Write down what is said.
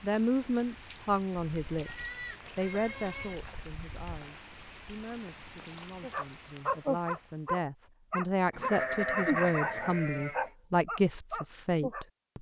Their movements hung on his lips. They read their thoughts in his eyes. He murmured to them nonsense of life and death, and they accepted his words humbly, like gifts of fate.